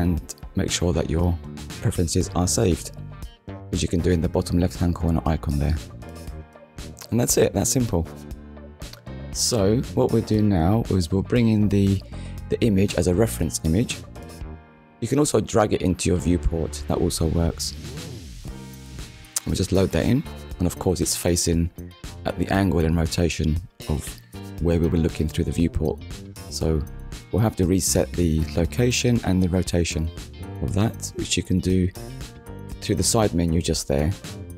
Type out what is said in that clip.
and make sure that your preferences are saved, which you can do in the bottom left hand corner icon there. And that's it, that's simple. So what we'll do now is we'll bring in the image as a reference image. You can also drag it into your viewport, that also works. We'll just load that in, and of course it's facing at the angle and rotation of where we were looking through the viewport. So we'll have to reset the location and the rotation of that, which you can do through the side menu just there.